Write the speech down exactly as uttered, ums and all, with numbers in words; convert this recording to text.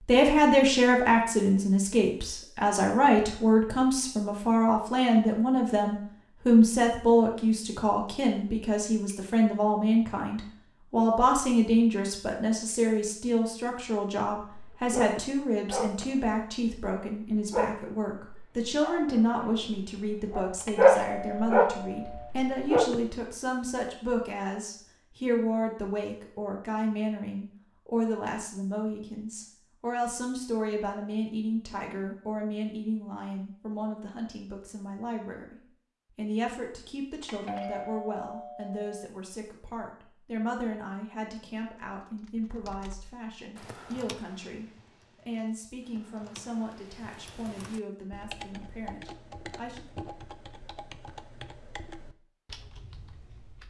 They have had their share of accidents and escapes. As I write, word comes from a far-off land that one of them, whom Seth Bullock used to call kin because he was the friend of all mankind, while bossing a dangerous but necessary steel structural job, has had two ribs and two back teeth broken and is back at work. The children did not wish me to read the books they desired their mother to read, and I usually took some such book as Hereward the Wake, or Guy Mannering, or The Last of the Mohicans, or else some story about a man-eating tiger or a man-eating lion from one of the hunting books in my library. In the effort to keep the children that were well and those that were sick apart, their mother and I had to camp out in improvised fashion, Eel country, and speaking from a somewhat detached point of view of the masculine parent, I should...